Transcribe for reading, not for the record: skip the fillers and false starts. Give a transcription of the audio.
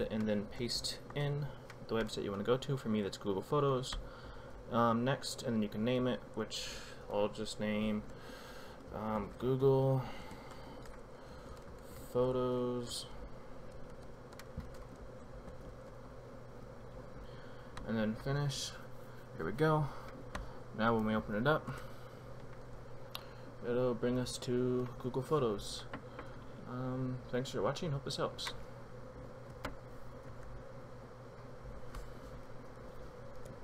and then paste in the website you want to go to. For me, that's Google Photos. Next, and then you can name it, which I'll just name Google Photos, and then finish. Here we go. Now when we open it up, it'll bring us to Google Photos. Thanks for watching. Hope this helps.